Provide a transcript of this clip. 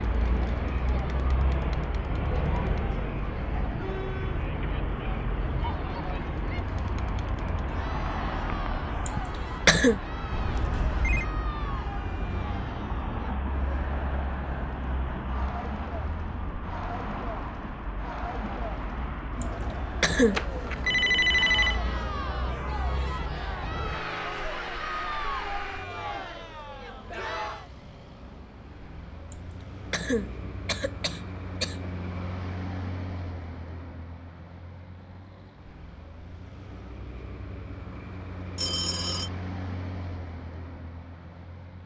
(no speech)